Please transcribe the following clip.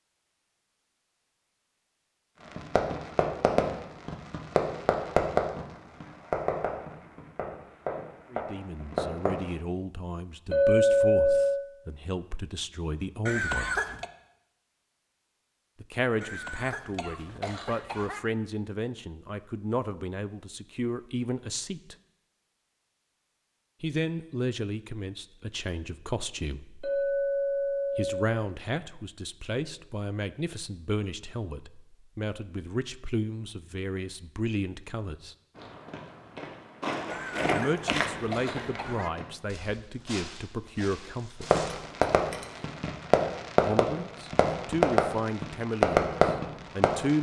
Demons are ready at all times to burst forth and help to destroy the old ones. The carriage was packed already, and but for a friend's intervention, I could not have been able to secure even a seat. He then leisurely commenced a change of costume. His round hat was displaced by a magnificent burnished helmet, mounted with rich plumes of various brilliant colours. The merchants related the bribes they had to give to procure comfort. Omelets, 2 refined cameliers, and 2